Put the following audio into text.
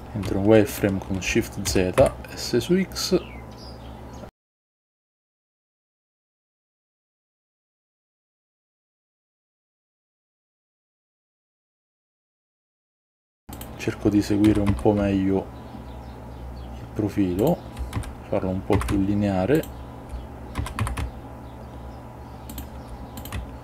entro in wireframe con Shift Z, S su X, cerco di seguire un po' meglio il profilo, farlo un po' più lineare.